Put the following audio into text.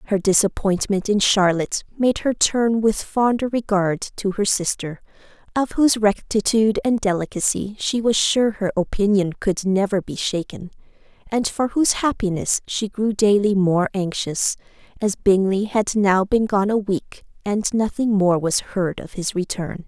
Her disappointment in Charlotte made her turn with fonder regard to her sister, of whose rectitude and delicacy she was sure her opinion could never be shaken, and for whose happiness she grew daily more anxious, as Bingley had now been gone a week, and nothing more was heard of his return.